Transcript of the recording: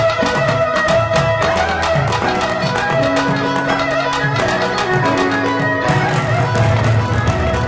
(no speech)